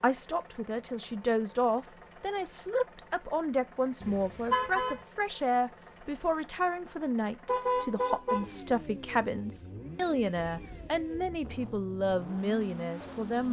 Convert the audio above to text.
I stopped with her till she dozed off, then I slipped up on deck once more for a breath of fresh air before retiring for the night to the hot and stuffy cabins. Millionaire, and many people love millionaires for their